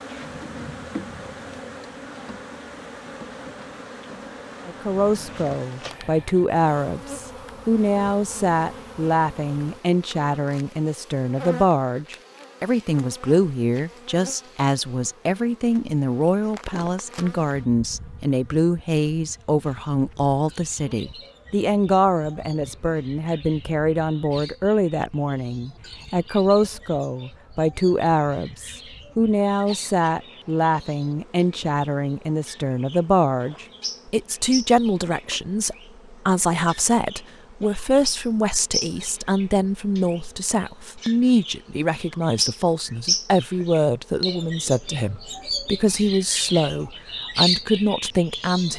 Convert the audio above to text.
Korosko by two Arabs, who now sat laughing and chattering in the stern of the barge. Everything was blue here, just as was everything in the royal palace and gardens, and a blue haze overhung all the city. The Angareb and its burden had been carried on board early that morning at Korosko by two Arabs, who now sat laughing and chattering in the stern of the barge. Its two general directions, as I have said, were first from west to east and then from north to south. He immediately recognised the falseness of every word that the woman said to him, because he was slow and could not think and